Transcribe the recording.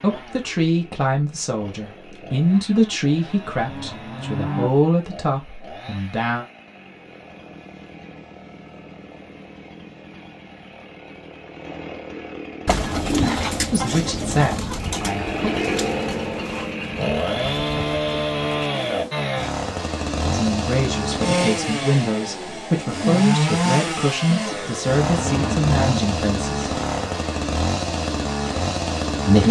Up the tree climbed the soldier. Into the tree he crept, through the hole at the top, and down. It was the witch that said, braziers for the casement windows, which were furnished with red cushions to serve as seats and lounging places.